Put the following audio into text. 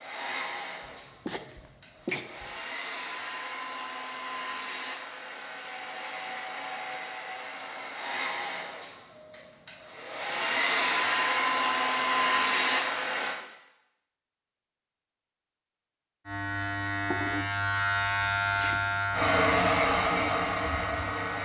(no speech)